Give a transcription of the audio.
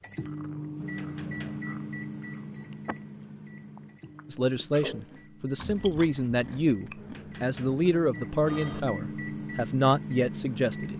This legislation for the simple reason that you, as the leader of the party in power, have not yet suggested it.